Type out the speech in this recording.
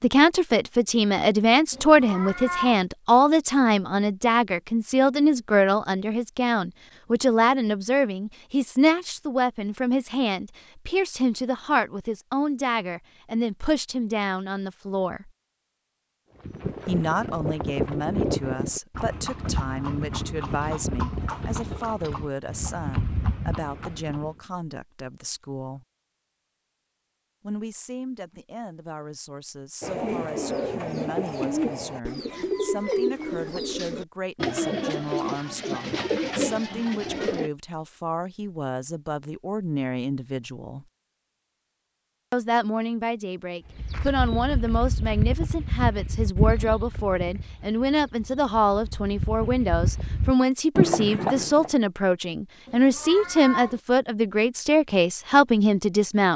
The counterfeit Fatima advanced toward him with his hand all the time on a dagger concealed in his girdle under his gown, which Aladdin observing, he snatched the weapon from his hand, pierced him to the heart with his own dagger, and then pushed him down on the floor. He not only gave money to us, but took time in which to advise me, as a father would a son, about the general conduct of the school. When we seemed at the end of our resources so far as securing money was concerned, something occurred which showed the greatness of General Armstrong, something which proved how far he was above the ordinary individual. Rose that morning by daybreak, put on one of the most magnificent habits his wardrobe afforded, and went up into the hall of 24 windows, from whence he perceived the sultan approaching, and received him at the foot of the great staircase, helping him to dismount.